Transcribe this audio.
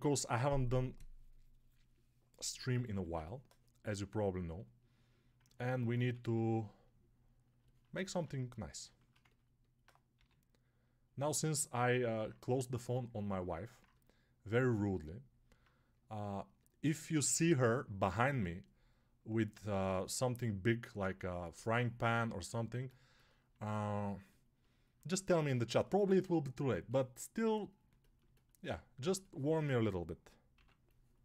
course, I haven't done a stream in a while, as you probably know, and we need to make something nice. Now, since I closed the phone on my wife very rudely, if you see her behind me with something big like a frying pan or something, just tell me in the chat. Probably it will be too late, but still, yeah, just warn me a little bit.